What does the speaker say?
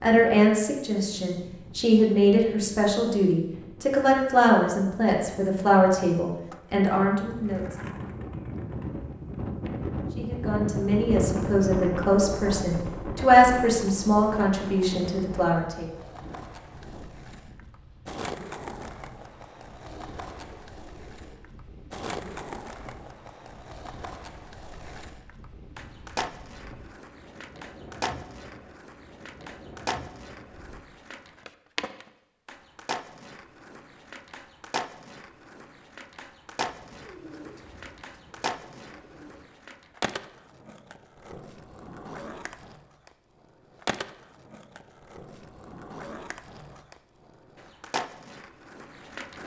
At her aunt's suggestion she had made it her special duty to collect flowers and plants for the flower table, and, armed with notes, she had gone to many a supposedly close person to ask for some small contribution to the flower table.